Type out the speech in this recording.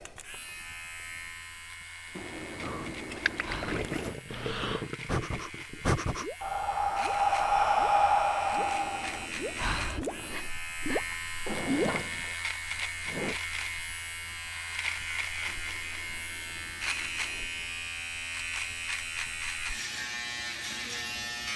(no speech)